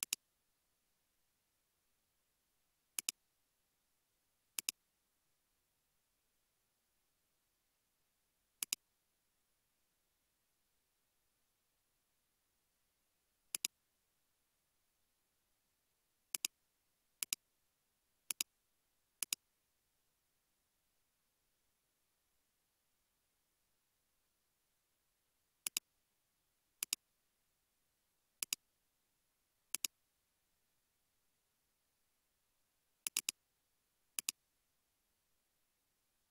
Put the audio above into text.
(no speech)